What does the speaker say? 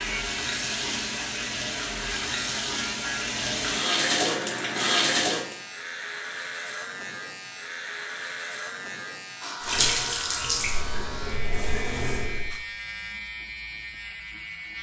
(no speech)